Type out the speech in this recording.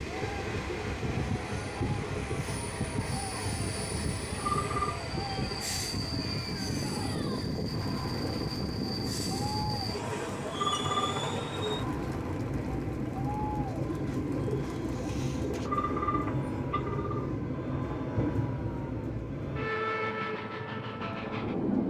(no speech)